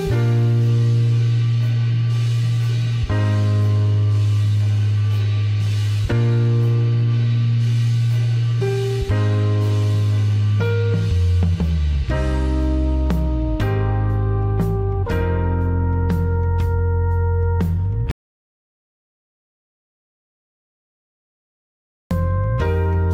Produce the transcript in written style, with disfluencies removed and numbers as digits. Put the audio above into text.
(no speech)